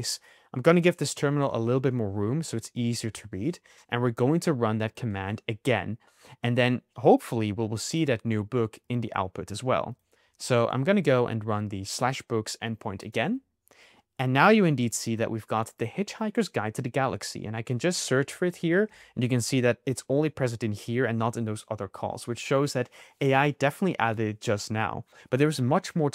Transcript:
I'm going to give this terminal a little bit more room so it's easier to read. And we're going to run that command again. And then hopefully we will see that new book in the output as well. So I'm going to go and run the /books endpoint again. And now you indeed see that we've got the Hitchhiker's Guide to the Galaxy. And I can just search for it here. And you can see that it's only present in here and not in those other calls, which shows that AI definitely added it just now. But there's much more